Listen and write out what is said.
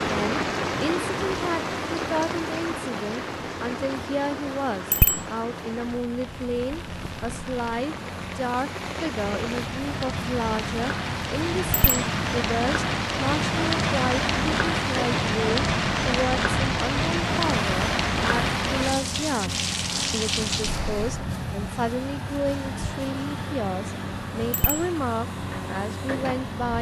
and incident had forgotten the incident until here he was, out in the moonlit lane, a slight, dark figure in a group of larger, indistinct figures marching in a quiet, business-like way towards some unknown corner at Hilla's yard. He was disposed and suddenly growing extremely fierce, made a remark as we went by